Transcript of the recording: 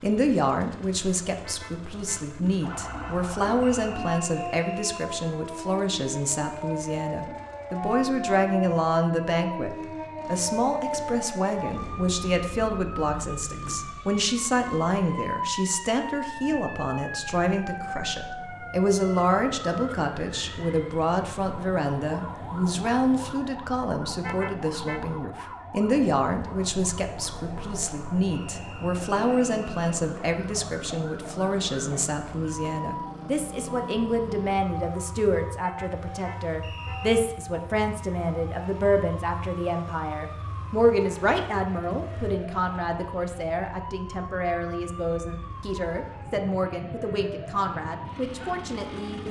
In the yard, which was kept scrupulously neat, were flowers and plants of every description which flourishes in South Louisiana. The boys were dragging along the banquet, a small express wagon which they had filled with blocks and sticks. When she saw it lying there, she stamped her heel upon it, striving to crush it. It was a large double cottage with a broad front veranda whose round fluted columns supported the sloping roof. In the yard, which was kept scrupulously neat, were flowers and plants of every description which flourishes in South Louisiana. This is what England demanded of the Stuarts after the Protector. This is what France demanded of the Bourbons after the Empire. Morgan is right, Admiral, put in Conrad the Corsair, acting temporarily as bosun. Peter, said Morgan with a wink at Conrad, which fortunately